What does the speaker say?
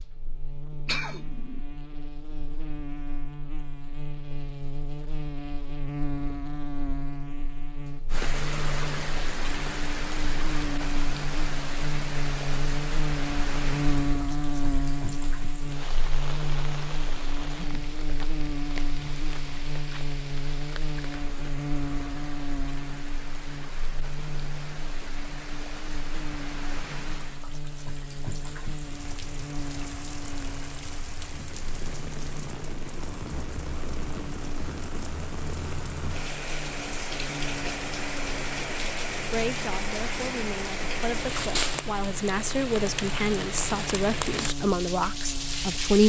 Brave John therefore remained at the foot of the cliff, while his master with his companions sought a refuge among the rocks of 20